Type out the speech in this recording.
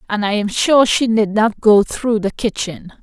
and I am sure she did not go through the kitchen.